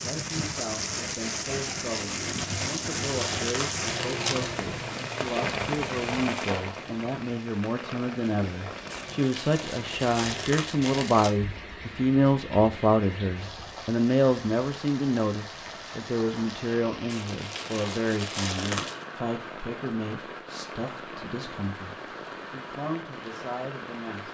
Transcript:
Life in the South has been full of trouble. Once a girl of grace and characteristics, she lost 2 of her womb cells, and that made her more timid than ever. She was such a shy, fearsome little body, the females all flouted her, and the males never seemed to notice that there was material in her for a very fine mate. Tyke, pick or mate, stuffed to discomfort. She clung to the side of the nest